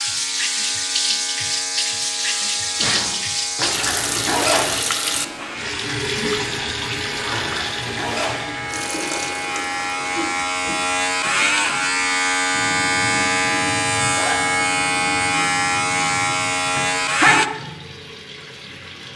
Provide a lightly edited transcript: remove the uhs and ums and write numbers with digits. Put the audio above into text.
(no speech)